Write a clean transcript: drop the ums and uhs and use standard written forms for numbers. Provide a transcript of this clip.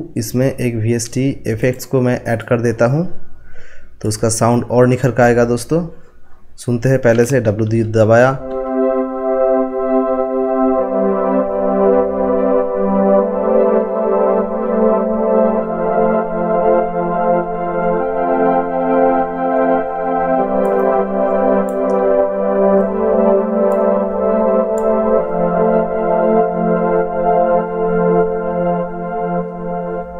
इसमें एक VST effects को मैं ऐड कर देता हूँ तो उसका साउंड और निखर के आएगा। दोस्तों सुनते हैं, पहले से W दबाया,